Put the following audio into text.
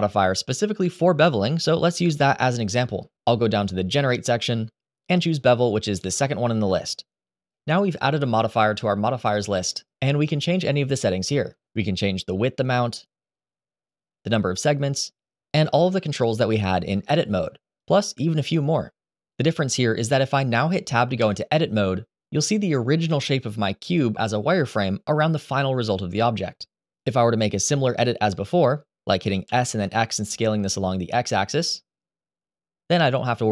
modifier specifically for beveling, so let's use that as an example. I'll go down to the generate section and choose bevel, which is the second one in the list. Now we've added a modifier to our modifiers list, and we can change any of the settings here. We can change the width amount, the number of segments, and all of the controls that we had in edit mode, plus even a few more. The difference here is that if I now hit tab to go into edit mode, you'll see the original shape of my cube as a wireframe around the final result of the object. If I were to make a similar edit as before, like hitting S and then X and scaling this along the X-axis, then I don't have to worry